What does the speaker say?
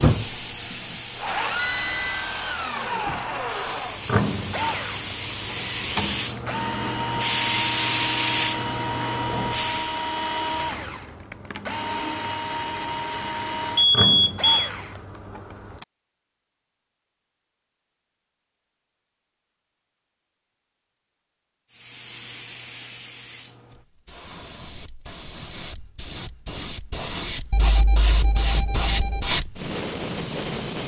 (no speech)